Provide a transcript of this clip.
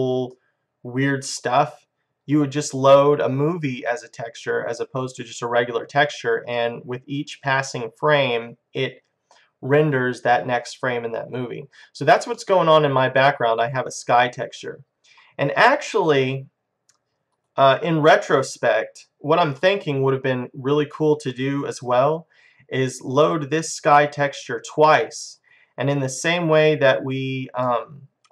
weird stuff, you would just load a movie as a texture as opposed to just a regular texture, and with each passing frame it renders that next frame in that movie. So that's what's going on in my background. I have a sky texture, and actually in retrospect, what I'm thinking would have been really cool to do as well is load this sky texture twice, and in the same way that we